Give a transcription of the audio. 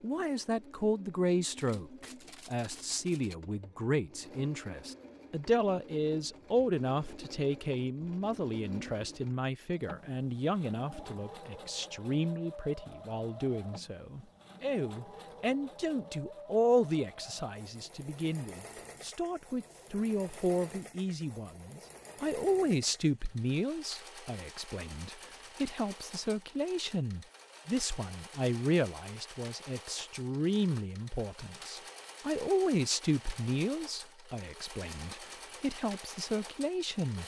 "Why is that called the grey stroke?" asked Celia with great interest. "Adela is old enough to take a motherly interest in my figure, and young enough to look extremely pretty while doing so." "Oh, and don't do all the exercises to begin with. Start with 3 or 4 of the easy ones." "I always stoop at meals," I explained. "It helps the circulation." This one, I realized, was extremely important. "I always stoop at meals," I explained. "It helps the circulation."